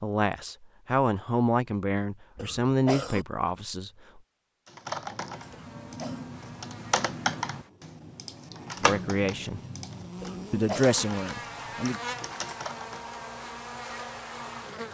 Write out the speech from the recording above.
Alas, how unhomelike and barren are some of the newspaper offices recreation. To the dressing room.